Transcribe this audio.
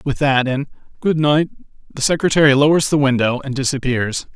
With that and good night, the secretary lowers the window and disappears.